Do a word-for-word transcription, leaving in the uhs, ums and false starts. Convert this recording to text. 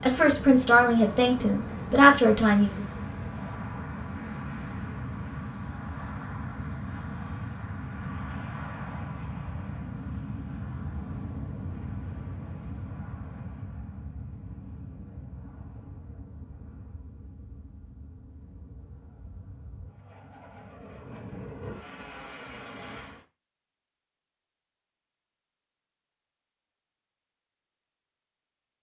At first Prince Darling had thanked him, but after a time he...